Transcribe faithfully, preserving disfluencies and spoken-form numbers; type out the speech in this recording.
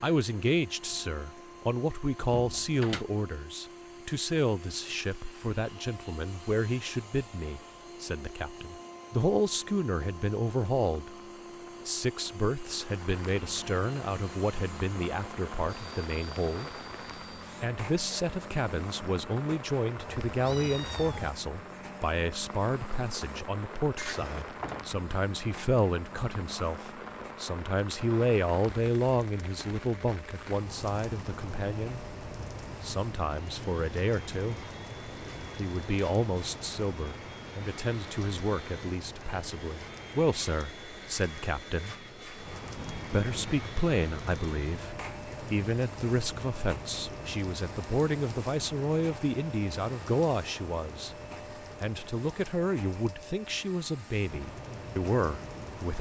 I was engaged, sir, on what we call sealed orders, to sail this ship for that gentleman where he should bid me," said the captain. The whole schooner had been overhauled. Six berths had been made astern out of what had been the after part of the main hold, and this set of cabins was only joined to the galley and forecastle by a sparred passage on the port side. Sometimes he fell and cut himself. Sometimes he lay all day long in his little bunk at one side of the companion. Sometimes, for a day or two, he would be almost sober, and attend to his work at least passably. "Well, sir," said the captain, "better speak plain, I believe." Even at the risk of offence, she was at the boarding of the Viceroy of the Indies out of Goa, she was, and to look at her you would think she was a baby. They were, with